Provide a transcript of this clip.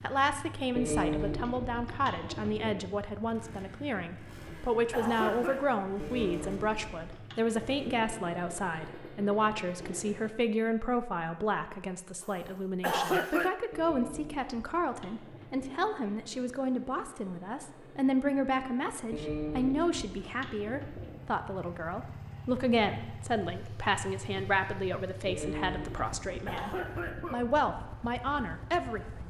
At last they came in sight of a tumbled-down cottage on the edge of what had once been a clearing, but which was now overgrown with weeds and brushwood. There was a faint gaslight outside, and the watchers could see her figure and profile black against the slight illumination. If I could go and see Captain Carlton, and tell him that she was going to Boston with us, and then bring her back a message, I know she'd be happier, thought the little girl. Look again, said Link, passing his hand rapidly over the face and head of the prostrate man. My wealth, my honor, everything.